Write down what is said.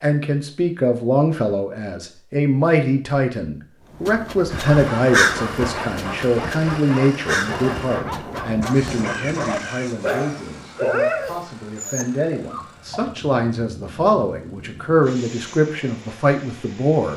and can speak of Longfellow as a mighty Titan. Reckless panegyrics of this kind show a kindly nature and good heart, and Mr. Mackenzie's Highland Daydreams could not possibly offend anyone. Such lines as the following, which occur in the description of the fight with the boar,